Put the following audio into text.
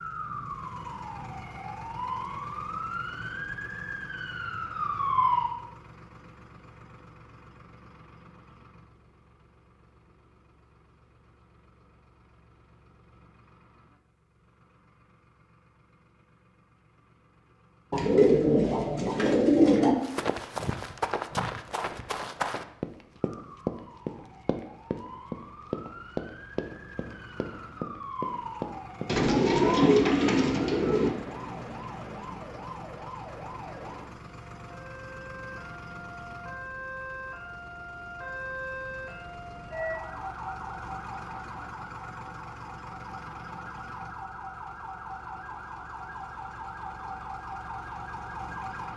(no speech)